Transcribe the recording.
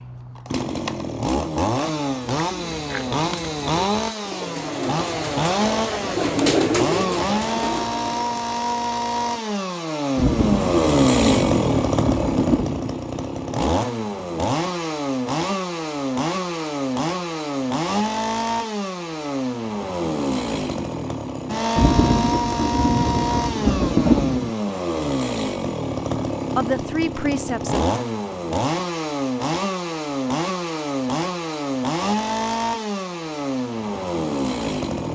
Of the 3 precepts of